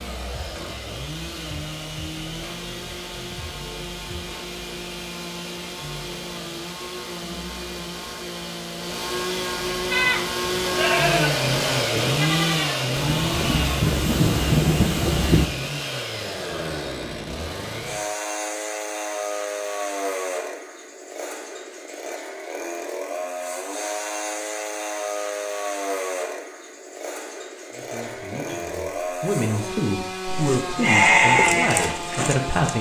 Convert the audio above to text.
Women too, who were pleased and flattered that a passing